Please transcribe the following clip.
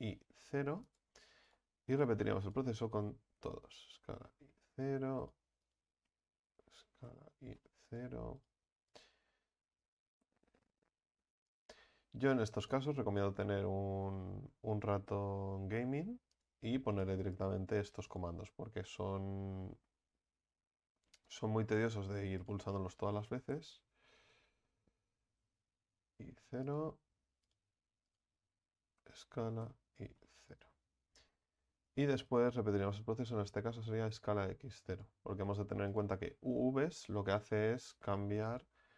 y 0. Y repetiríamos el proceso con todos. Escala y 0. Escala y 0. Yo en estos casos recomiendo tener un ratón gaming y ponerle directamente estos comandos porque son muy tediosos de ir pulsándolos todas las veces. Y 0. Escala y 0. Y después repetiríamos el proceso, en este caso sería escala x0, porque hemos de tener en cuenta que UVs lo que hace es cambiar